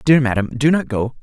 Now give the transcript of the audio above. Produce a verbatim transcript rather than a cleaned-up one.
Dear madam, do not go.